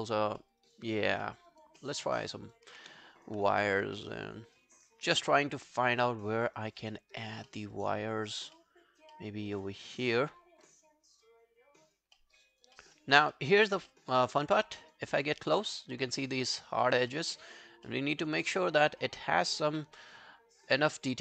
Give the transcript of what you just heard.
Also, yeah, let's try some wires and just trying to find out where I can add the wires. Maybe over here. Now here's the fun part. If I get close, you can see these hard edges, and we need to make sure that it has some enough detail